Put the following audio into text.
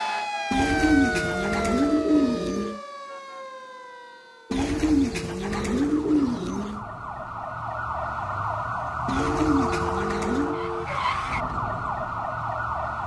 (no speech)